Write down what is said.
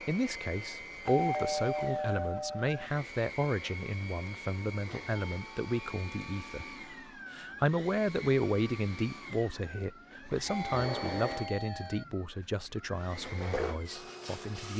In this case, all of the so-called elements may have their origin in one fundamental element that we call the ether. I'm aware that we are wading in deep water here, but sometimes we love to get into deep water just to try our swimming powers off into the